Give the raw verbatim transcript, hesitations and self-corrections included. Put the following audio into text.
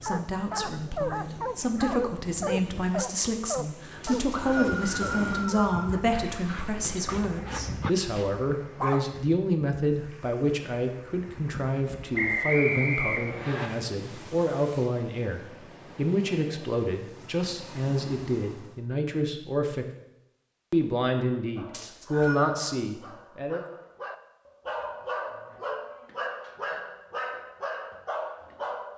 Some doubts were implied, some difficulties named by Mister Slickson, who took hold of Mister Thornton's arm the better to impress his words. This, however, was the only method by which I could contrive to fire gunpowder in acid or alkaline air, in which it exploded just as it did in nitrous or fixed. Be blind indeed, who will not see at it.